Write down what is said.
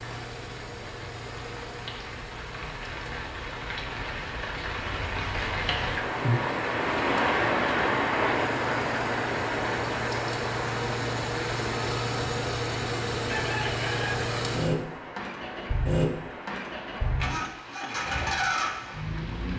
(no speech)